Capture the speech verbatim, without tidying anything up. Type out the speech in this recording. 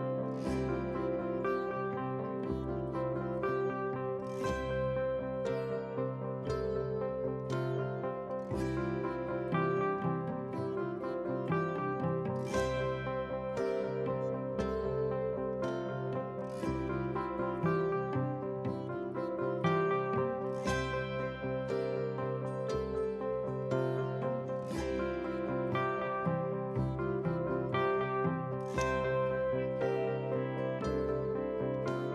(no speech)